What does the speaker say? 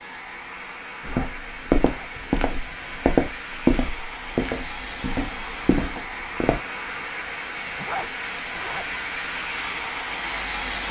(no speech)